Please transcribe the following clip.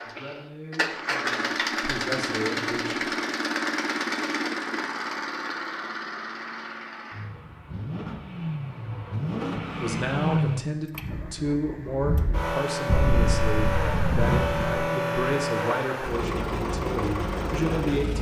Was now intended to more parsimoniously that it might embrace a wider portion of utility, usually the